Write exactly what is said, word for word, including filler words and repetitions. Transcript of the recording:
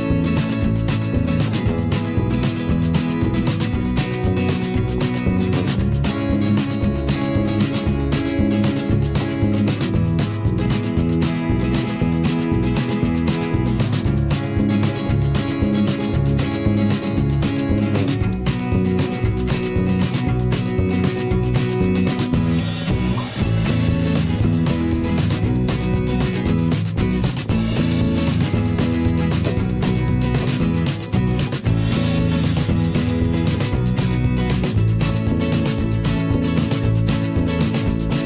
(no speech)